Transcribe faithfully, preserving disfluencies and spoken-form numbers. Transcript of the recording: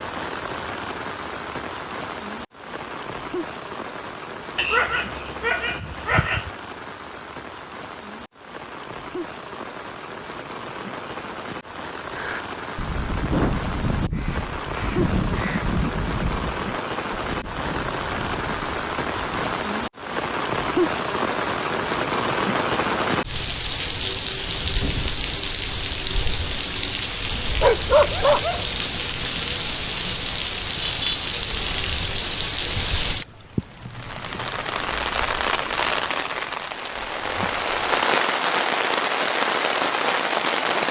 (no speech)